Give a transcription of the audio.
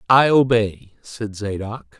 "I obey," said Zadok.